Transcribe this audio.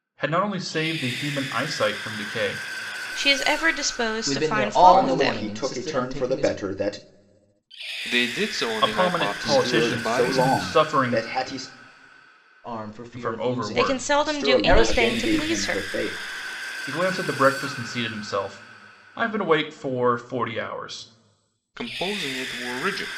had not only saved the human eyesight from decay. She is ever disposed to find fault with them. He took a turn for the better that they did so on a prominent politician suffering that Hattie's arm from overwork. They can seldom do anything to please her. He glanced at the breakfast and seated himself. I've been awake for 40 hours. Composing it were rigid.